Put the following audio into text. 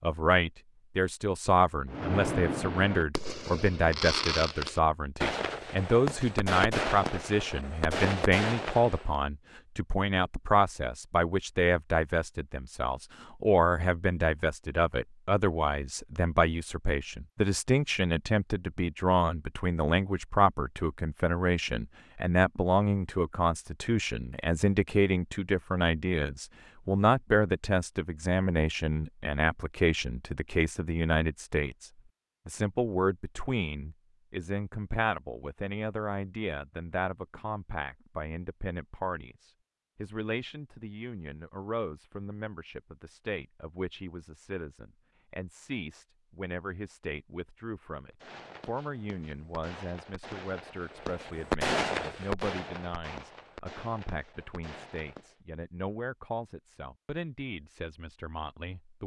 of right, they are still sovereign unless they have surrendered or been divested of their sovereignty. And those who deny the proposition have been vainly called upon to point out the process by which they have divested themselves, or have been divested of it, otherwise than by usurpation. The distinction attempted to be drawn between the language proper to a confederation and that belonging to a constitution, as indicating two different ideas, will not bear the test of examination and application to the case of the United States. The simple word between is incompatible with any other idea than that of a compact by independent parties. His relation to the Union arose from the membership of the state of which he was a citizen, and ceased whenever his state withdrew from it. Former Union was, as Mr. Webster expressly admits, as nobody denies, a compact between states, yet it nowhere calls itself. But indeed, says Mr. Motley, the